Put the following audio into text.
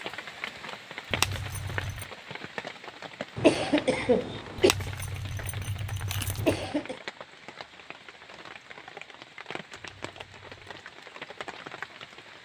(no speech)